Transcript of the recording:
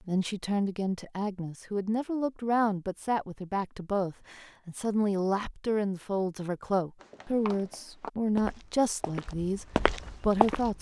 Then she turned again to Agnes, who had never looked round but sat with her back to both, and suddenly lapped her in the folds of her cloak. Her words were not just like these, but her thoughts